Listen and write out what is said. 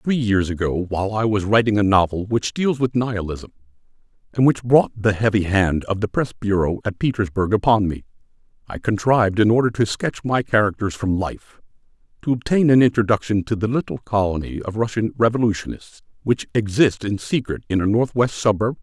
3 years ago while I was writing a novel which deals with nihilism, and which brought the heavy hand of the press bureau at Petersburg upon me. I contrived, in order to sketch my characters from life, to obtain an introduction to the little colony of Russian revolutionists which exist in secret in a northwest suburb